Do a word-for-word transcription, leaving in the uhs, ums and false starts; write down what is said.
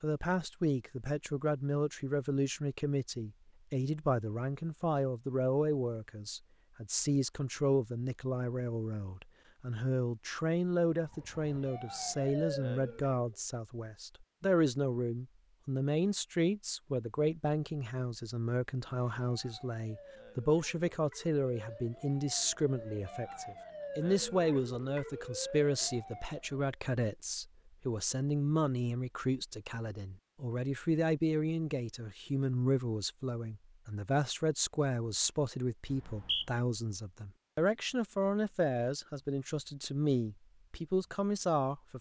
For the past week, the Petrograd Military Revolutionary Committee, aided by the rank and file of the railway workers, had seized control of the Nikolai Railroad and hurled trainload after trainload of sailors and Red Guards southwest. There is no room. On the main streets, where the great banking houses and mercantile houses lay, the Bolshevik artillery had been indiscriminately effective. In this way was unearthed the conspiracy of the Petrograd cadets, who were sending money and recruits to Kaledin. Already through the Iberian Gate a human river was flowing, and the vast red square was spotted with people, thousands of them. The direction of foreign affairs has been entrusted to me, People's Commissar for